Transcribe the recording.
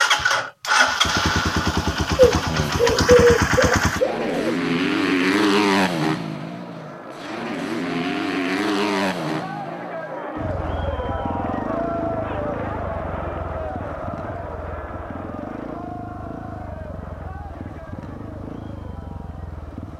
(no speech)